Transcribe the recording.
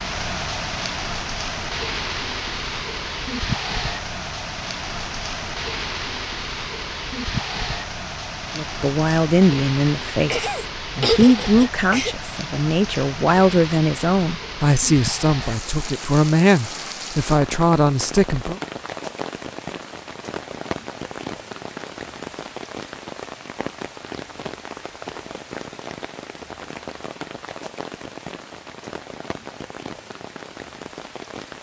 Looked the wild Indian in the face, and he grew conscious of a nature wilder than his own. I see a stump, I took it for a man. If I trod on a stick and broke...